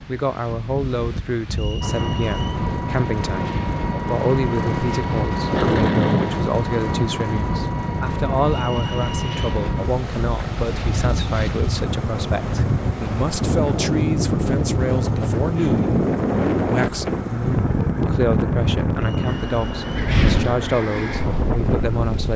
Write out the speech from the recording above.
We got our whole load through till 7 p.m. camping time, but only with repeated halts on the way home, which was altogether too strenuous. After all our harassing trouble, one cannot but be satisfied with such a prospect. We must fell trees for fence rails before noon, or wax clear of the pressure, and I camped the dogs, discharged our loads, and we put them on our sledges.